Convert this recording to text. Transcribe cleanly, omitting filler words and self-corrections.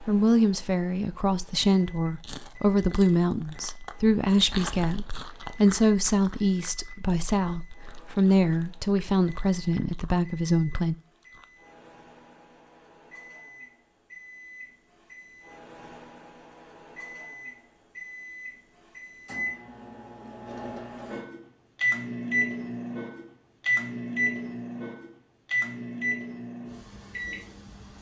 From Williams Ferry across the Shenandoah, over the Blue Mountains, through Ashby's Gap, and so southeast by south from there till we found the President at the back of his own plantation.